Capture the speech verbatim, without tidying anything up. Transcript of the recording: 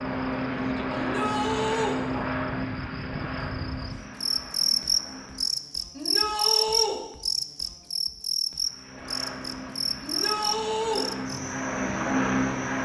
(no speech)